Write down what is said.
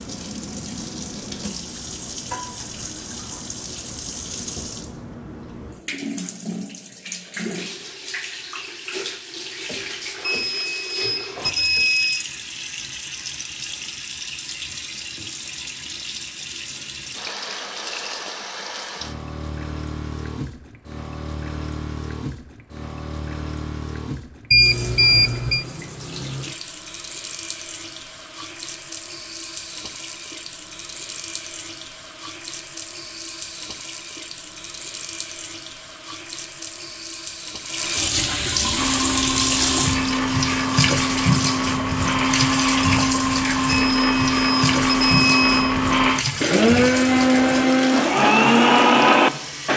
(no speech)